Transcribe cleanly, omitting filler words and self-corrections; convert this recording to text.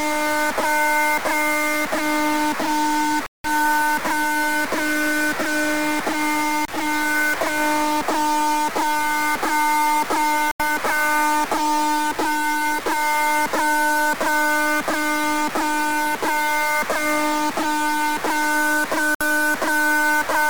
(no speech)